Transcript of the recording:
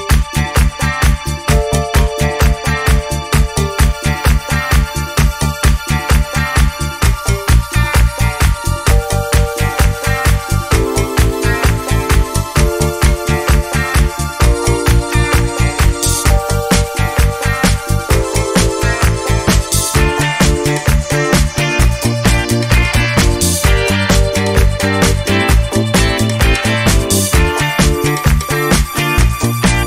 (no speech)